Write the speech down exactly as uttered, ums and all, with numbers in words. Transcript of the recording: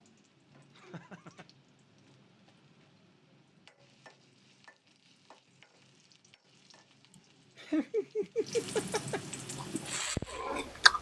(no speech)